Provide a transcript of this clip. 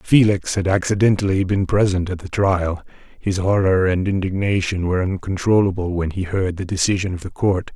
Felix had accidentally been present at the trial. His horror and indignation were uncontrollable when he heard the decision of the court.